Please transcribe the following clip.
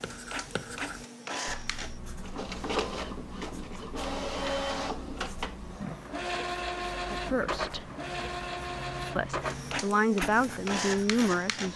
First, the lines about them being numerous and